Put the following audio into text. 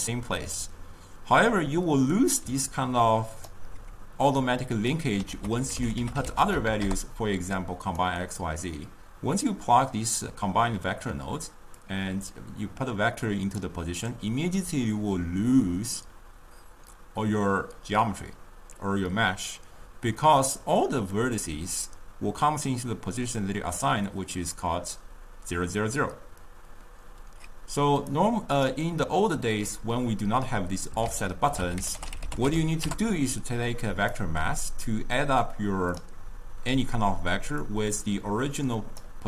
same place. However, you will lose this kind of automatic linkage once you input other values, for example, combine x, y, z. Once you plug this combined vector node and you put a vector into the position, immediately you will lose all your geometry or your mesh, because all the vertices will come into the position that you assign, which is called 0, 0, 0. So in the old days, when we do not have these offset buttons, what you need to do is to take a vector mass to add up your any kind of vector with the original